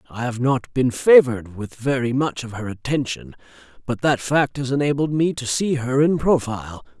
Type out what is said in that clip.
I have not been favored with very much of her attention, but that fact has enabled me to see her in profile,